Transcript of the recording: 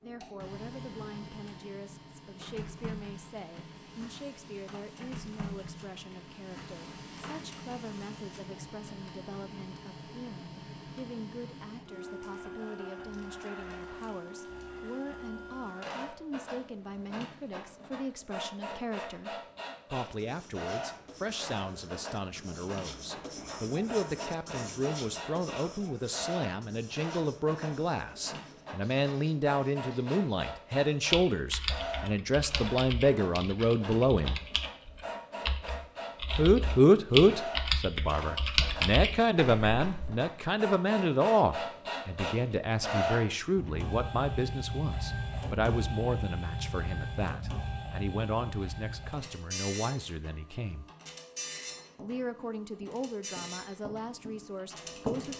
Therefore, whatever the blind panegyrists of Shakespeare may say, in Shakespeare there is no expression of character. Such clever methods of expressing the development of feeling, giving good actors the possibility of demonstrating their powers, were and are often mistaken by many critics for the expression of character. Promptly afterwards, fresh sounds of astonishment arose. The window of the captain's room was thrown open with a slam and a jingle of broken glass, and a man leaned out into the moonlight, head and shoulders, and addressed the blind beggar on the road below him. "Hoot, hoot, hoot," said the barber. "Nae kind of a man at all," and began to ask me very shrewdly what my business was. But I was more than a match for him at that, and he went on to his next customer no wiser than he came. Lear, according to the older drama, as a last resource, goes with